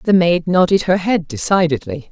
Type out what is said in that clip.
The maid nodded her head decidedly.